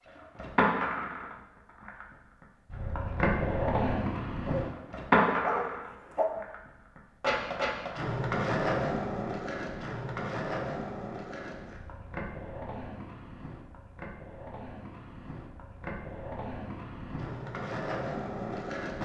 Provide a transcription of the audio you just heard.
(no speech)